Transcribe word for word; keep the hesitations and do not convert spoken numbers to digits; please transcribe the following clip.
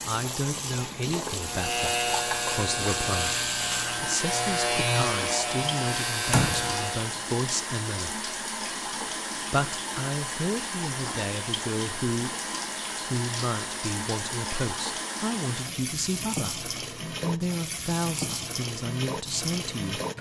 I don't know anything about that, was the reply. But Cecily's quick eyes still noted embarrassment in both voice and manner. But I heard the other day of a girl who, who might be wanting a post. I wanted you to see Papa, and there are thousands of things I meant to say to you,